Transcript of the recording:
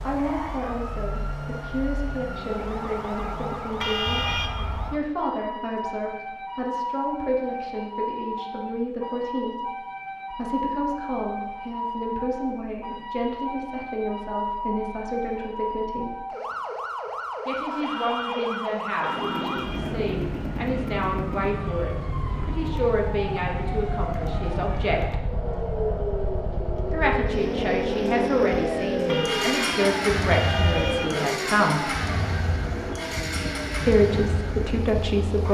I want for also the curious collection of engravings of the St. Your father, I observed, had a strong predilection for the age of Louis XIV. As he becomes calm, he has an imposing way of gently resettling himself in his sacerdotal dignity. Yet it is long within her house which is deceived, and is now on the way for it, pretty sure of being able to accomplish his object. Her attitude shows she has already seen him, and observes the direction whence he has come. Here it is, the two duchies of